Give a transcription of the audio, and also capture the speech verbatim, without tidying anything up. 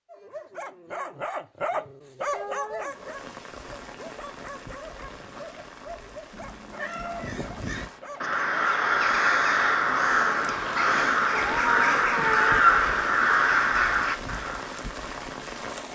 (no speech)